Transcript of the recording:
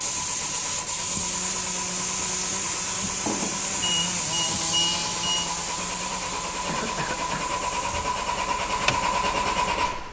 (no speech)